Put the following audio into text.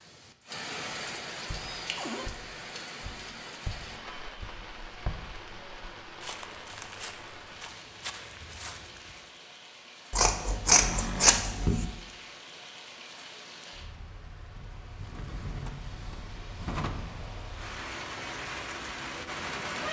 (no speech)